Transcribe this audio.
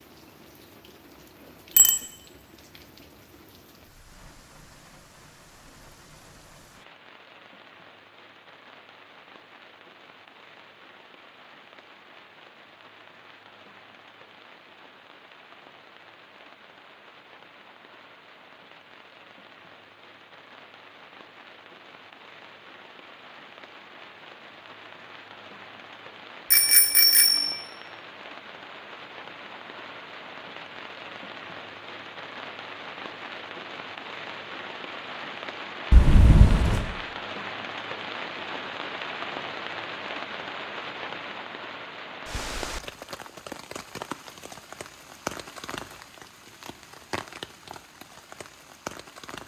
(no speech)